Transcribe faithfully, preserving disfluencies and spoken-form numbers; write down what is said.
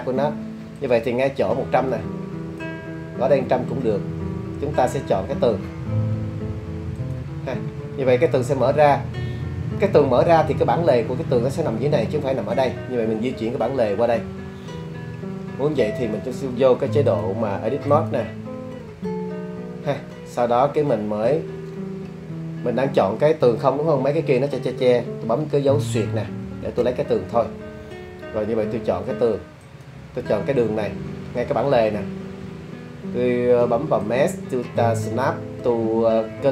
của nó. Như vậy thì ngay chỗ một trăm này, gõ đây một trăm cũng được. Chúng ta sẽ chọn cái tường ha. Như vậy cái tường sẽ mở ra. Cái tường mở ra thì cái bản lề của cái tường nó sẽ nằm dưới này chứ không phải nằm ở đây. Như vậy mình di chuyển cái bản lề qua đây. Muốn vậy thì mình sẽ vô cái chế độ mà Edit Mode nè ha. Sau đó cái mình mới mình đang chọn cái tường không đúng không? Mấy cái kia nó che che che. Tôi bấm cái dấu xuyệt nè để tôi lấy cái tường thôi. Rồi như vậy tôi chọn cái tường. Tôi chọn cái đường này ngay cái bản lề nè. Tôi bấm vào Mesh to Snap to